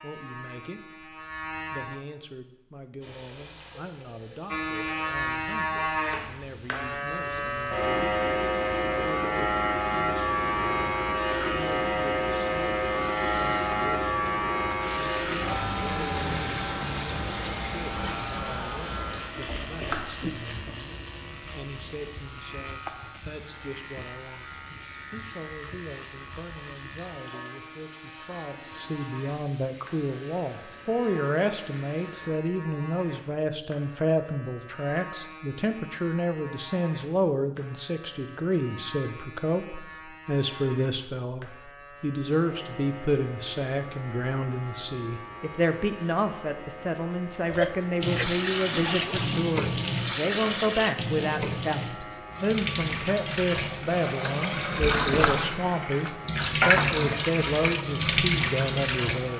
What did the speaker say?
Well, you make it. But he answered, My good woman, I am not a doctor. I am hungry. I never use medicine in my life. Neither do I ask for any. Never did the servant whom you put here. Instead, go away and wash the foot of the Sarah with the buckets standing there. And he said to himself, That's just what I want. He surely he has a burning anxiety with which he tried to see beyond that cruel wall. Fourier estimates that even in those vast unfathomable tracts, the temperature never descends lower than 60 degrees, said Procope. As for this fellow, he deserves to be put in a sack and drowned in the sea. If they're beaten off at the settlements, I reckon they will pay you a visit for sure. They won't go back without scalps. Then from Catfish to Babylon, it's a little swampy, except for its shed loads of tea done under there.